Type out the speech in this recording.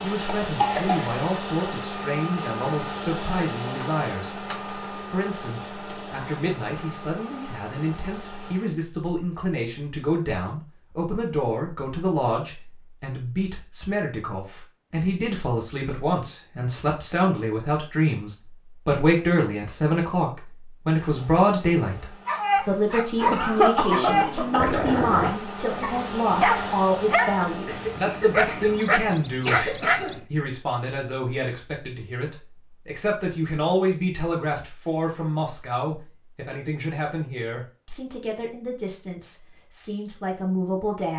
He was fretted, too, by all sorts of strange and almost surprising desires. For instance, after midnight he suddenly had an intense, irresistible inclination to go down, open the door, go to the lodge, and beat Smerdikoff. And he did fall asleep at once, and slept soundly without dreams, but waked early at 7 o'clock, when it was broad daylight. The liberty of communication cannot be mine till it has lost all its value. That's the best thing you can do, he responded as though he had expected to hear it, except that you can always be telegraphed for from Moscow, if anything should happen here. Seen together in the distance seemed like a movable dam.